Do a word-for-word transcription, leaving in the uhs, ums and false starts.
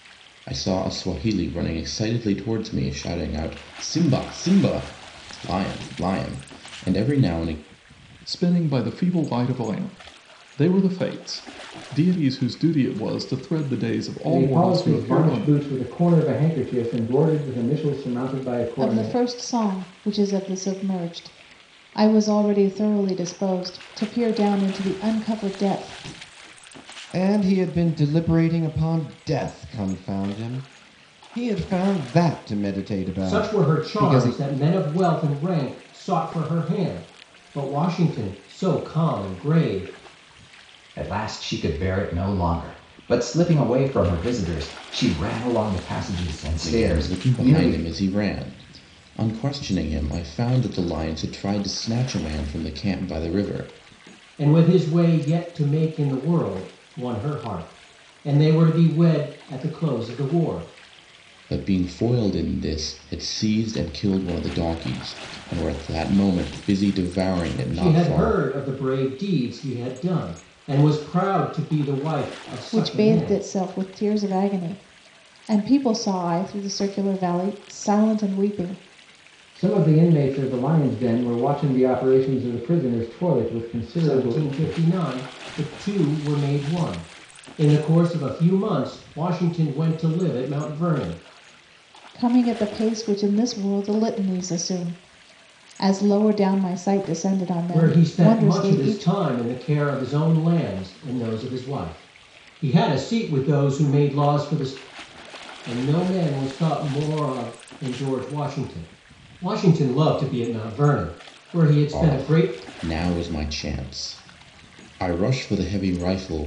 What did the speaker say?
I saw a Swahili running excitedly towards me, shouting out, "Simba! Simba!" Lion! Lion! And every now and again spinning by the feeble light of a lamp. They were the Fates, deities whose duty it was to thread the days of all mortals who had borne boots with a corner of a handkerchief embroidered with initials surmounted by a coronet. Of the first song, which is of the submerged, I was already thoroughly disposed to peer down into the uncovered depth. And he had been deliberating upon death, confound him. He had found that to meditate about. Such were her charms he... that men of wealth and rank sought for her hand. But Washington, so calm and grave. At last she could bear it no longer, but slipping away from her visitors, she ran along the passages and stairs, looking behind him as he ran. On questioning him, I found that the lions had tried to snatch a man from the camp by the river. And with his way yet to make in the world, won her heart, and they were to be wed at the close of the war. But being foiled in this, had seized and killed one of the donkeys, and were at that moment busy devouring it not far. She had heard of the brave deeds he had done, and was proud to be the wife of such which bathed man. Itself with tears of agony. And people saw I through the circular valley, silent and weeping. Some of the inmates of the lion's den were watching the operations of the prisoners' toilet with considerable interest. seventeen fifty-nine, the two were made one. In the course of a few months, Washington went to live at Mount Vernon, coming at the pace which in this world the litanies assume. As lower down my sight descended on them, where he spent much of his time in the care of his own lands and those of his wife. He had a seat with those who made laws for the... and no man was thought more of than George Washington. Washington loved to be at Mount Vernon, where he had spent oh, a great... Now was my chance. I rushed for the heavy rifle